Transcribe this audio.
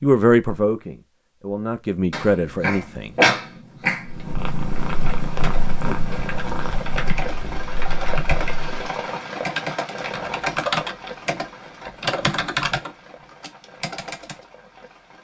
You are very provoking, and will not give me credit for anything.